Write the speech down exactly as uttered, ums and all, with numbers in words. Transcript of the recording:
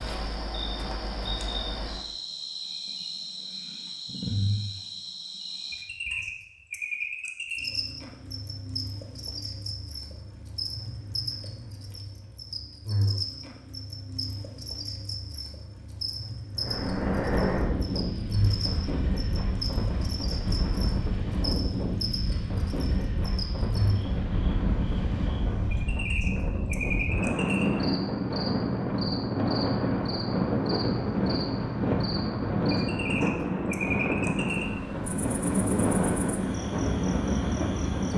(no speech)